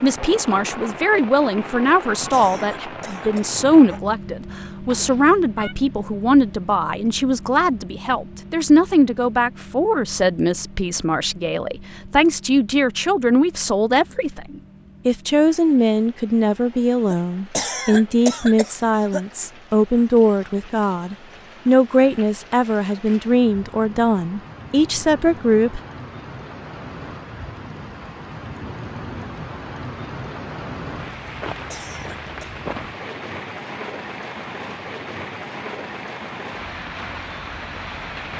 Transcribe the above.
Miss Peasemarsh was very willing, for now her stall, that had been so neglected, was surrounded by people who wanted to buy, and she was glad to be helped. "There's nothing to go back for," said Miss Peasemarsh gaily. "Thanks to you dear children, we've sold everything." If chosen men could never be alone, in deep mid-silence, open-doored with God, no greatness ever had been dreamed or done. Each separate group